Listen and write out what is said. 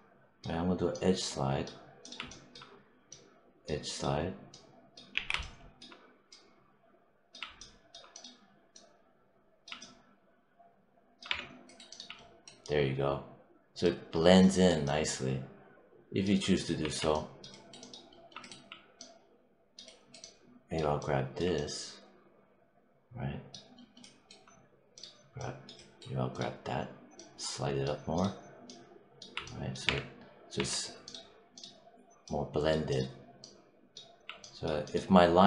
And I'm gonna do edge slide, edge slide. There you go. So it blends in nicely if you choose to do so. Maybe I'll grab this, right? Maybe I'll grab that, slide it up more, right? So it's more blended. So if my line